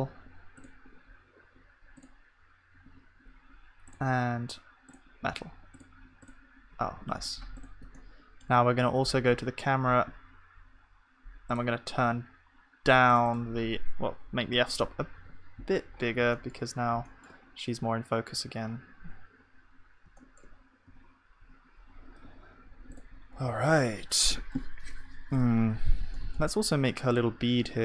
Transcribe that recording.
and metal. Oh, nice. Now we're going to also go to the camera and we're going to turn down the, well, make the f-stop a bit bigger because now she's more in focus again. Alright. Let's also make her little bead here.